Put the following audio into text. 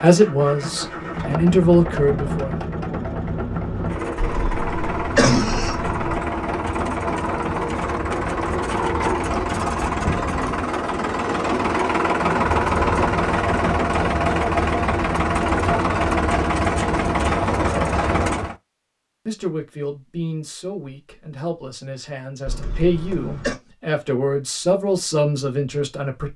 As it was, an interval occurred before him. Mr. Wickfield, being so weak and helpless in his hands as to pay you, afterwards, several sums of interest on a